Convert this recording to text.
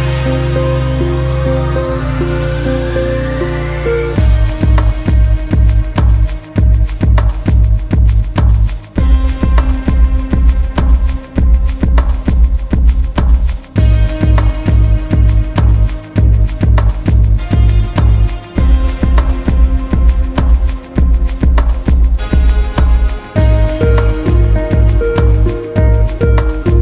(no speech)